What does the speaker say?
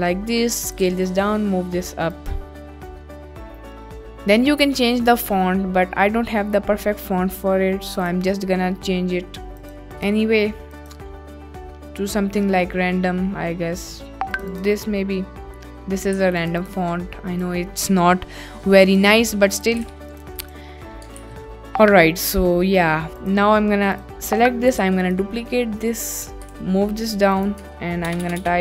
like this, scale this down, move this up. Then you can change the font, but I don't have the perfect font for it, so I'm just gonna change it anyway to something like random, I guess. This maybe. This is a random font. I know it's not very nice, but still. Alright, so yeah, now I'm gonna select this, I'm gonna duplicate this, move this down, and I'm gonna type